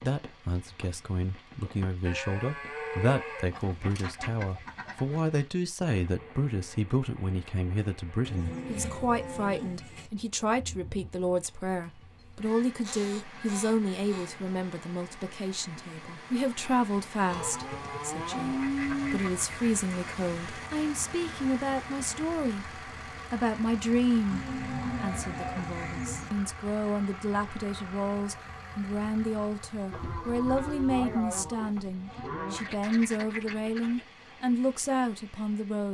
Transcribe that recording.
That, answered Gascoigne, looking over his shoulder. That they call Brutus Tower. For why, they do say that Brutus he built it when he came hither to Britain. He was quite frightened, and he tried to repeat the Lord's Prayer. But all he could do, he was only able to remember the multiplication table. We have travelled fast, said she, but it is freezingly cold. I am speaking about my story, about my dream, answered the convolvulus. Things grow on the dilapidated walls and round the altar, where a lovely maiden is standing. She bends over the railing and looks out upon the road.